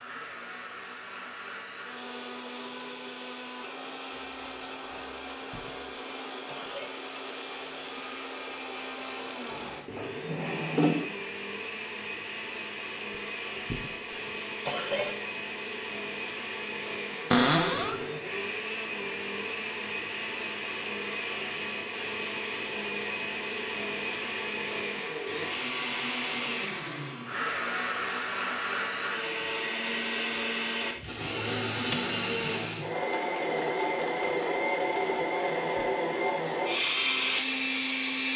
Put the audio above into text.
(no speech)